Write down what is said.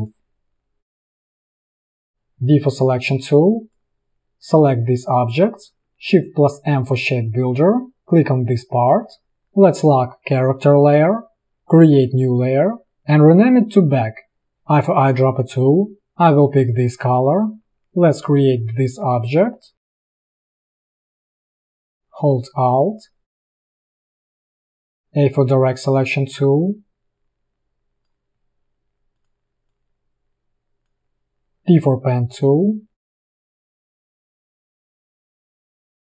V for Selection tool. Select this object. Shift+M for Shape Builder. Click on this part. Let's lock Character layer. Create new layer and rename it to Bag. I for Eyedropper tool. I will pick this color. Let's create this object. Hold Alt. A for Direct Selection tool. P for Pen tool.